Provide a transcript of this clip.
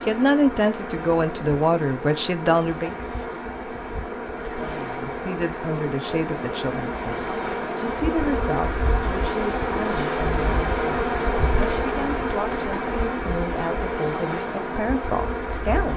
She had not intended to go into the water, but she had donned her bathing and seated under the shade of the children's tent. She seated herself where she was standing and waited. Then she began to walk gently and smooth out the folds of her silk parasol. "Miss Count!"